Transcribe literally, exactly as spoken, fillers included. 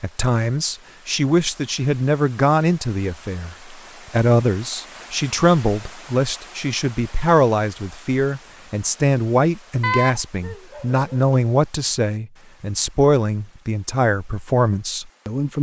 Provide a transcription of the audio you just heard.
At times she wished that she had never gone into the affair. At others she trembled lest she should be paralyzed with fear and stand white and gasping, not knowing what to say, and spoiling the entire performance.